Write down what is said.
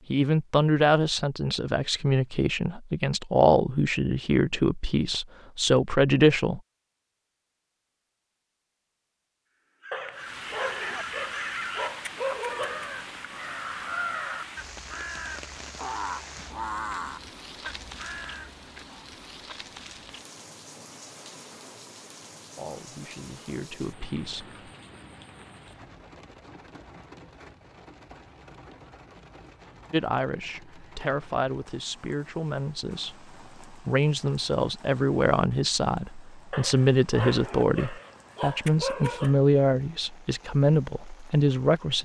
He even thundered out a sentence of excommunication against all who should adhere to a peace so prejudicial. All who should adhere to a peace. The Irish, terrified with his spiritual menaces, ranged themselves everywhere on his side and submitted to his authority. Attachments and familiarities is commendable and is requisite